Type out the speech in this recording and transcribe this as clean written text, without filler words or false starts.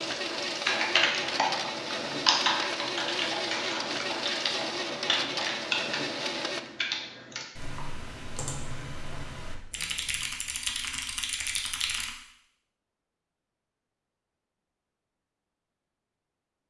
(no speech)